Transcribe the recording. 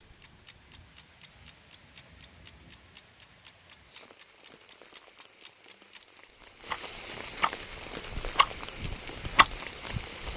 (no speech)